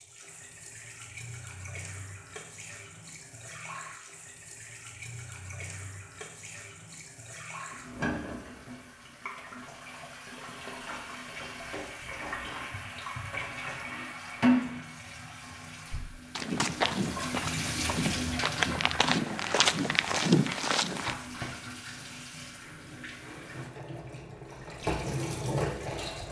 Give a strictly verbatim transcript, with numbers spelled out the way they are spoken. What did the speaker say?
(no speech)